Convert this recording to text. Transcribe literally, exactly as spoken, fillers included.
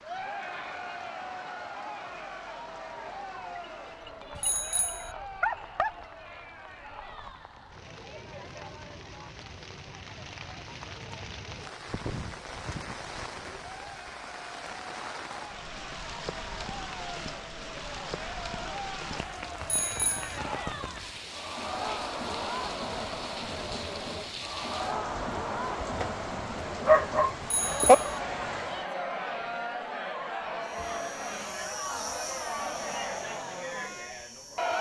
(no speech)